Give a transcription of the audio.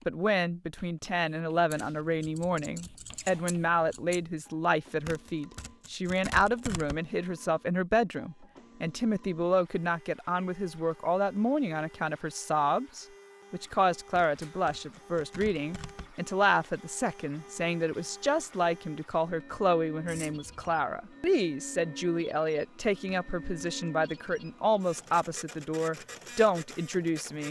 But when, between 10 and 11 on a rainy morning, Edwin Mallett laid his life at her feet, she ran out of the room and hid herself in her bedroom, and Timothy below could not get on with his work all that morning on account of her sobs, which caused Clara to blush at the first reading, and to laugh at the second, saying that it was just like him to call her Chloe when her name was Clara. "Please," said Julie Eliot, taking up her position by the curtain almost opposite the door, "don't introduce me.